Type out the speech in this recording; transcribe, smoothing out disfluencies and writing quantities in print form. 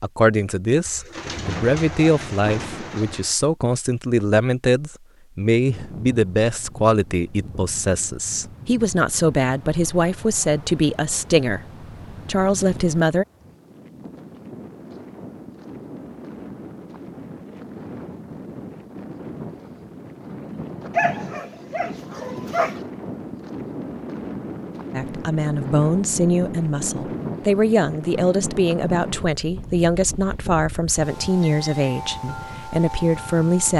According to this, the brevity of life, which is so constantly lamented, may be the best quality it possesses. He was not so bad, but his wife was said to be a stinger. Charles left his mother a man of bone, sinew, and muscle. They were young, the eldest being about 20, the youngest not far from 17 years of age, and appeared firmly set